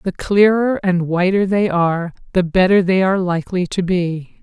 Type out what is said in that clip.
The clearer and whiter they are, the better they are likely to be.